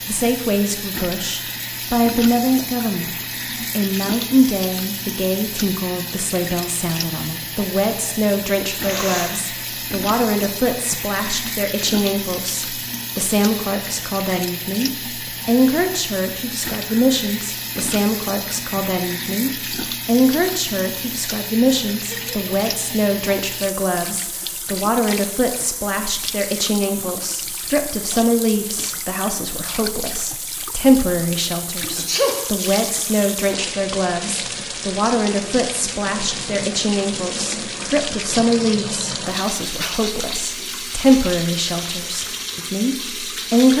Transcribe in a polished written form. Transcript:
The safe ways for Bush by a benevolent government. In night and day, the gay tinkle of the sleigh bells sounded on it. The wet snow drenched their gloves. The water underfoot splashed their itching ankles. The Sam Clarks called that evening and encouraged her to describe the missions. The Sam Clarks called that evening and encouraged her to describe the missions. The wet snow drenched their gloves. The water underfoot splashed their itching ankles. Stripped of summer leaves, the houses were hopeless. Temporary shelters. The wet snow drenched their gloves. The water underfoot splashed their itching ankles. Stripped of summer leaves, the houses were hopeless. Temporary shelters. And